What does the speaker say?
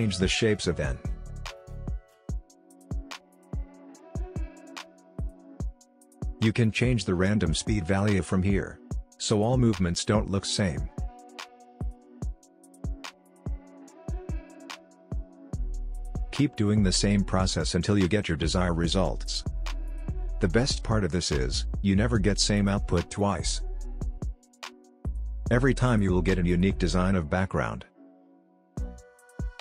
Change the shapes of N. You can change the random speed value from here, so all movements don't look same. Keep doing the same process until you get your desired results. The best part of this is, you never get same output twice. Every time you will get a unique design of background.